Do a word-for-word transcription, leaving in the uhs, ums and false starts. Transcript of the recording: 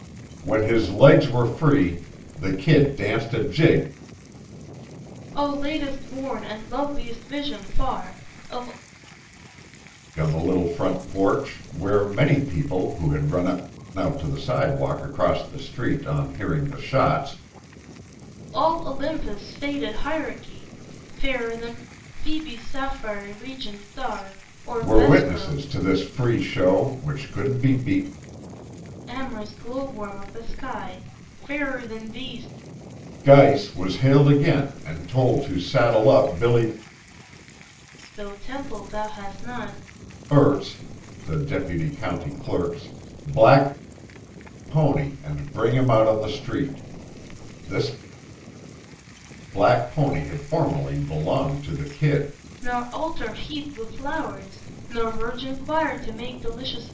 When his legs were free, the kid danced a jig. O latest born and loveliest vision far of... On the little front porch, where many people who had run up out to the sidewalk across the street on hearing the shots, all Olympus' faded hierarchy, fairer than Phoebe's sapphire region star, or were witnesses to this free show which couldn't be beat. Amorous glowworm of the sky, fairer than these. Geis was hailed again and told to saddle up Billy. Though temple thou hast none. Ertz, the deputy county clerk's black pony, and bring him out on the street. This black pony had formerly belonged to the kid. Nor altar heaped with flowers, nor virgin fire to make delicious